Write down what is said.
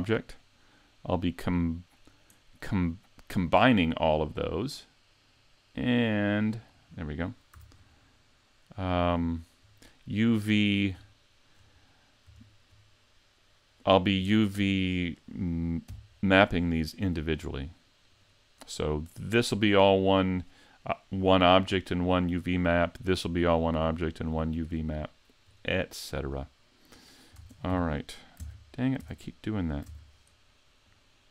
object. I'll be combining all of those. And there we go. UV, I'll be UV mapping these individually. So this will be all one object and one UV map. This will be all one object and one UV map, etc. All right. Dang it, I keep doing that.